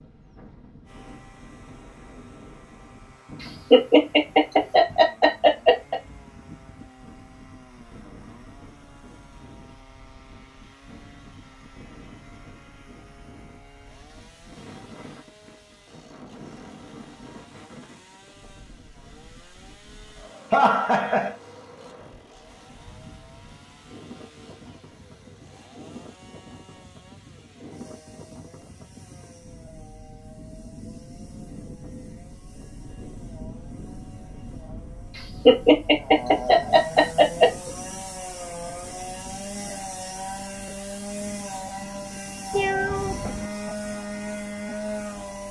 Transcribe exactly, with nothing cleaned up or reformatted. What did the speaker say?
(no speech)